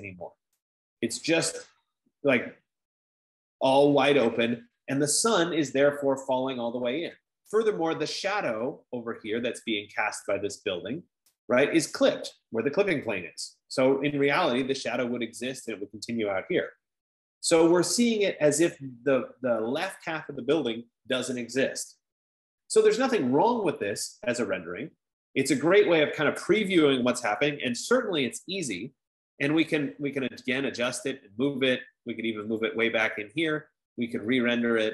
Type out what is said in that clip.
anymore. It's just like all wide open, and the sun is therefore falling all the way in. Furthermore, the shadow over here that's being cast by this building, right, is clipped where the clipping plane is. So in reality, the shadow would exist and it would continue out here. So we're seeing it as if the left half of the building doesn't exist. So there's nothing wrong with this as a rendering. It's a great way of kind of previewing what's happening, and certainly it's easy. And we can again adjust it and move it. We could even move it way back in here. We could re-render it.